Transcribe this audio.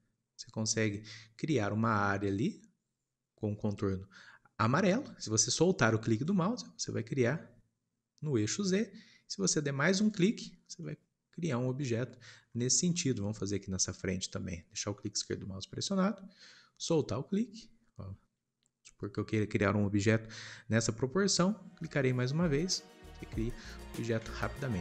Você consegue criar uma área ali com o contorno amarelo. Se você soltar o clique do mouse, você vai criar no eixo Z. Se você der mais um clique, você vai criar um objeto nesse sentido. Vamos fazer aqui nessa frente também. Deixar o clique esquerdo do mouse pressionado, soltar o clique. Ó, supor que eu queira criar um objeto nessa proporção, clicarei mais uma vez e cria o objeto rapidamente.